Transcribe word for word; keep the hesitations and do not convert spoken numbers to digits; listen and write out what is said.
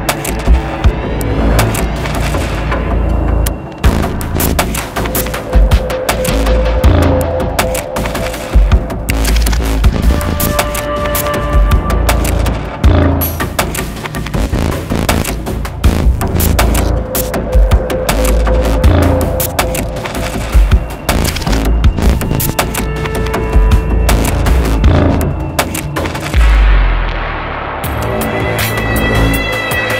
(no speech)